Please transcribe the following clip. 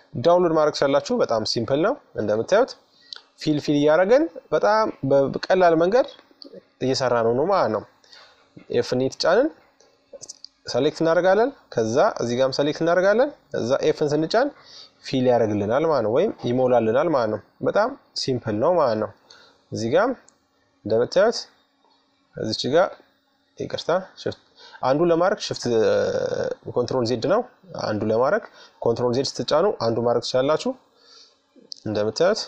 ዳውንሎድ ማድረግ ሰላችሁ በጣም ሲምፕል ነው እንደምታዩት ፊል ያረጋን በጣም በቀላል መንገድ እየሰራ ነው ማለት ነው ኤፍኔት ጫንን ሰሌክት እናደርጋለን ከዛ እዚህ ጋርም ሰሌክት እናደርጋለን ከዛ ኤፍን ስንጫን ፊል ያደርግልናል ማለት ነው ወይም ይሞላልናል ማለት ነው በጣም ሲምፕል ነው ማለት ነው እዚህ ጋር እንደምታዩት እዚች ጋር ይቅርታ shift አንዱ ለማድረግ shift control z ነው አንዱ ለማድረግ control z ስትጫኑ አንዱ ማድረግ ትችላላችሁ እንደምታዩት